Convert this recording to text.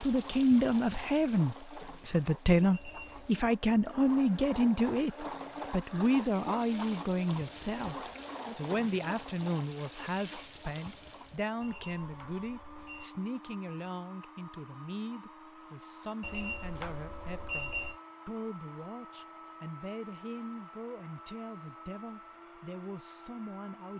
to the kingdom of heaven," said the tailor, "if I can only get into it. But whither are you going yourself?" So when the afternoon was half spent, down came the goody, sneaking along into the mead with something under her apron, called the watch, and bade him go and tell the devil there was someone out